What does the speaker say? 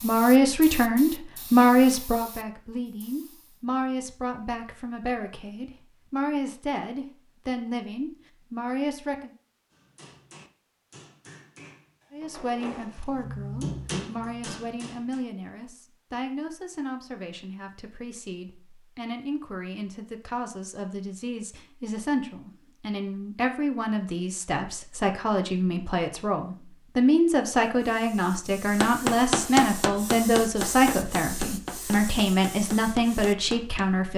Marius returned. Marius brought back bleeding. Marius brought back from a barricade. Marius dead, then living. Marius wedding a poor girl. Marius wedding a millionairess. Diagnosis and observation have to precede, and an inquiry into the causes of the disease is essential. And in every one of these steps, psychology may play its role. The means of psychodiagnostic are not less manifold than those of psychotherapy. Entertainment is nothing but a cheap counterfeit